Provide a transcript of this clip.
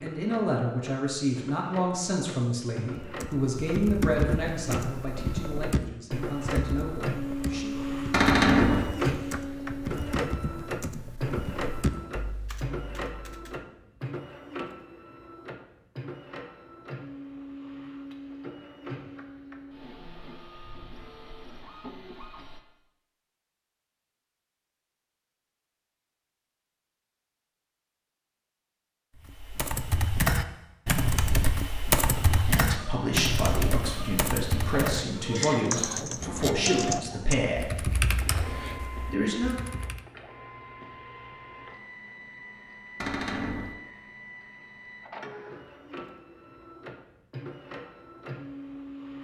And in a letter which I received not long since from this lady, who was gaining the bread of an exile by teaching the languages in Constantinople, published by the Oxford University Press in 2 volumes for 4 shillings the pair. There is no...